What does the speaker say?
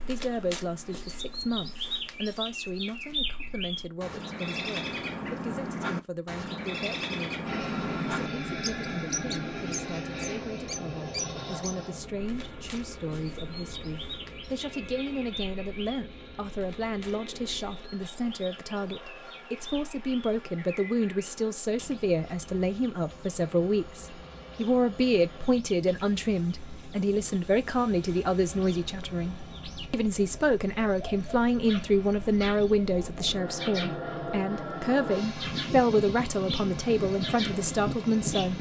These gerbils lasted for 6 months, and the Viceroy not only complimented Roberts for his work, but gazetted him for the rank of brevet notary, so insignificant a thing could have started so great a trouble is one of the strange, true stories of history. They shot again and again, and at length Arthur à Bland lodged his shaft in the centre of the target. Its force had been broken, but the wound was still so severe as to lay him up for several weeks. He wore a beard, pointed and untrimmed, and he listened very calmly to the others' noisy chattering. Even as he spoke, an arrow came flying in through one of the narrow windows of the sheriff's hall, and, curving, fell with a rattle upon the table in front of the startled Monceux.